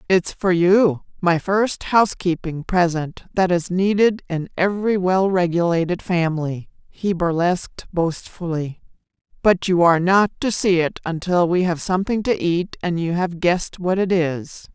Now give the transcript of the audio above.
It's for you, my first housekeeping present that is needed in every well-regulated family," he burlesqued boastfully. "But you are not to see it until we have something to eat and you have guessed what it is."